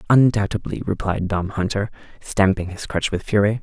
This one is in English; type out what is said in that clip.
"Undoubtedly," replied Dom Hunter, stamping his crutch with fury.